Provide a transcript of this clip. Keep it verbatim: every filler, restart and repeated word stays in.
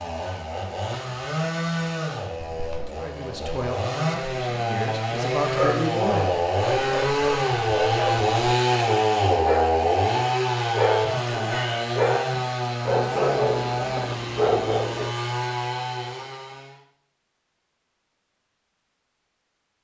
Argue its toil years is about to be rewarded.